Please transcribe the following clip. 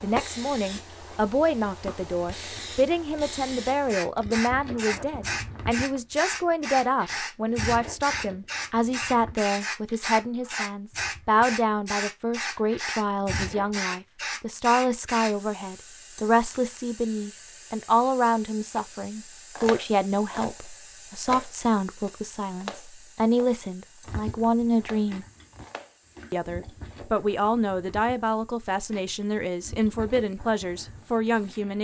The next morning, a boy knocked at the door, bidding him attend the burial of the man who was dead, and he was just going to get up when his wife stopped him. As he sat there with his head in his hands, bowed down by the first great trial of his young life, the starless sky overhead, the restless sea beneath, and all around him suffering, for which he had no help, a soft sound broke the silence, and he listened, like one in a dream. The other, but we all know the diabolical fascination there is in forbidden pleasures for young human nature.